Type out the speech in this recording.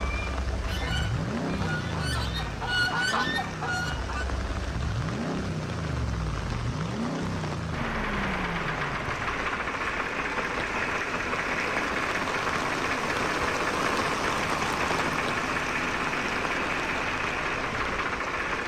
(no speech)